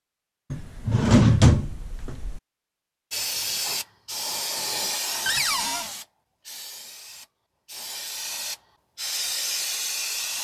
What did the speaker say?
(no speech)